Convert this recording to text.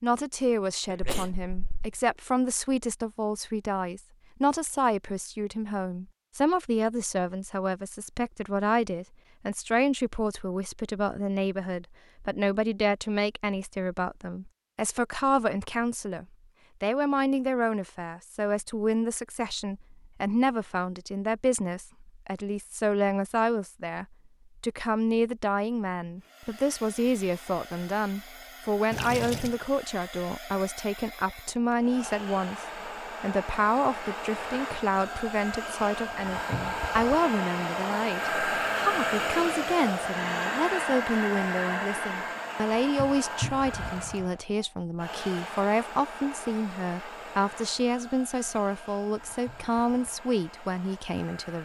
Not a tear was shed upon him, except from the sweetest of all sweet eyes. Not a sigh pursued him home. Some of the other servants, however, suspected what I did, and strange reports were whispered about the neighbourhood, but nobody dared to make any stir about them. As for Carver and Councillor, they were minding their own affairs, so as to win the succession, and never found it in their business, at least so long as I was there, to come near the dying man. But this was easier thought than done, for when I opened the courtyard door, I was taken up to my knees at once, and the power of the drifting cloud prevented sight of anything. I well remember the light. "Hark, it comes again," said I. "Let us open the window and listen." My lady always tried to conceal her tears from the Marquis, for I have often seen her, after she has been so sorrowful, look so calm and sweet when he came into the